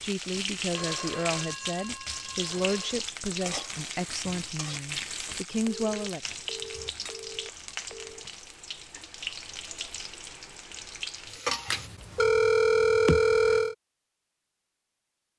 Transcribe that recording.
chiefly because, as the Earl had said, his lordship possessed an excellent memory. The Kingswell Elect.